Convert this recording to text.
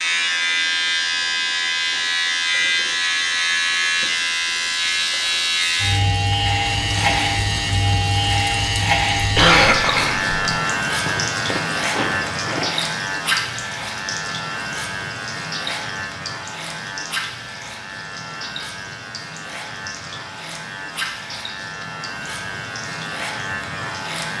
(no speech)